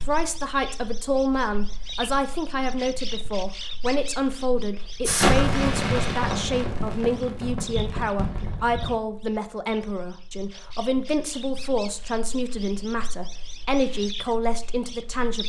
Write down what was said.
thrice the height of a tall man, as I think I have noted before. When it unfolded, its radiance was that shape of mingled beauty and power I call the Metal Emperor, of invincible force transmuted into matter, energy coalesced into the tangible.